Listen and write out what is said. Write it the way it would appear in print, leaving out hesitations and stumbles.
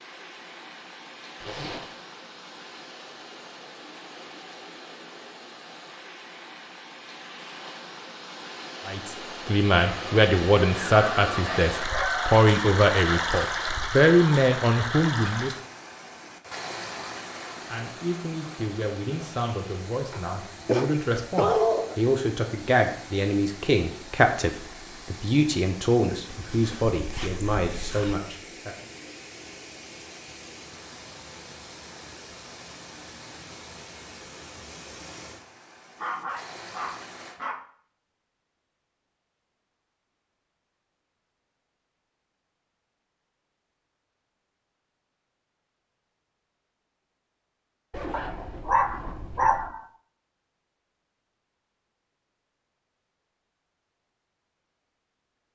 Gleeman, where the warden sat at his desk, poring over a report. Very men on whom you most... And even if they were within sound of the voice now, they wouldn't respond. He also took a gag, the enemy's king, captive, the beauty and tallness of whose body he admired so much.